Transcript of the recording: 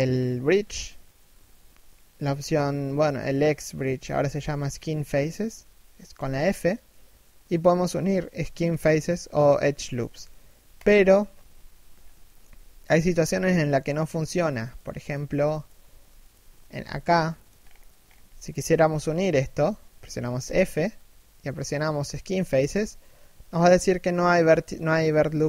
el bridge, la opción, bueno, el X bridge ahora se llama Skin Faces, es con la F, y podemos unir Skin Faces o Edge Loops. Pero hay situaciones en las que no funciona. Por ejemplo, acá, si quisiéramos unir esto, presionamos F y presionamos Skin Faces, nos va a decir que no hay vert loop